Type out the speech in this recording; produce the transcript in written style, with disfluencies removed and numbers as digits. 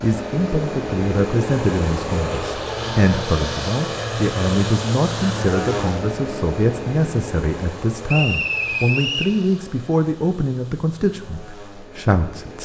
is imperfectly represented in this Congress, and furthermore, the Army does not consider the Congress of Soviets necessary at this time, only 3 weeks before the opening of the Constitution, shouts